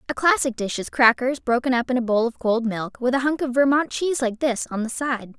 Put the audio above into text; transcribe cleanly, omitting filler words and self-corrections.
A classic dish is crackers broken up in a bowl of cold milk with a hunk of Vermont cheese like this on the side.